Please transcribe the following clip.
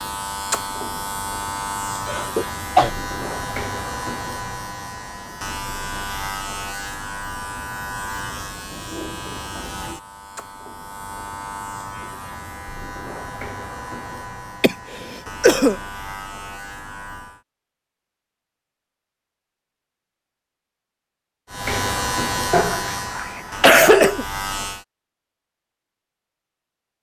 (no speech)